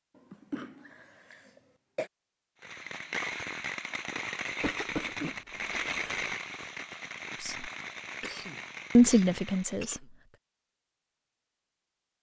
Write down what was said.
Insignificances.